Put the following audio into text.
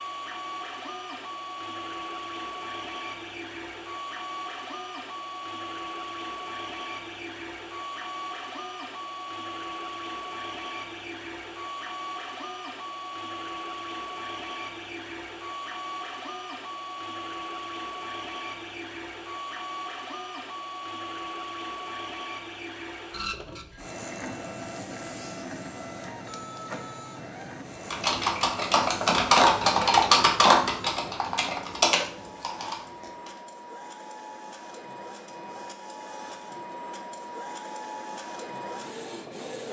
(no speech)